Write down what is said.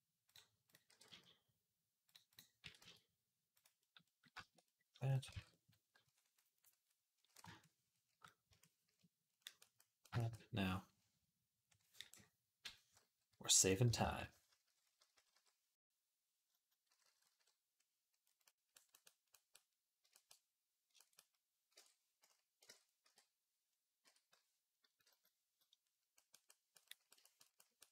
Evet. Now we're saving time.